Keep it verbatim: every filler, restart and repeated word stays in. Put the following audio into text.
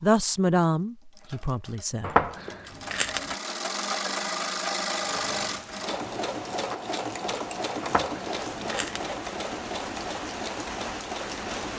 "Thus, madame," he promptly said.